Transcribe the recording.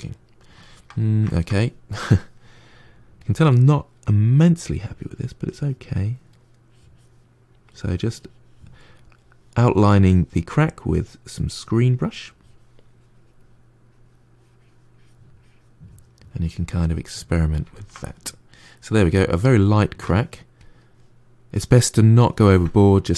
asking. Okay. You can tell I'm not immensely happy with this, but it's okay. So just outlining the crack with some screen brush. And you can kind of experiment with that. So there we go, a very light crack. It's best to not go overboard, just